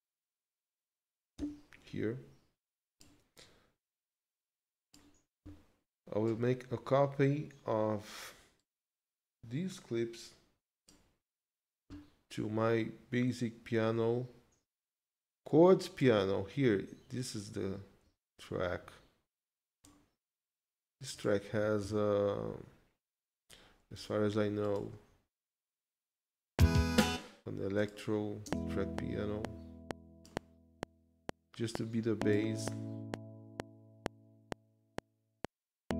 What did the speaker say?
here. I will make a copy of these clips to my basic piano, chords piano. Here, this is the track. This track has, as far as I know, an electro track piano, just to be the bass.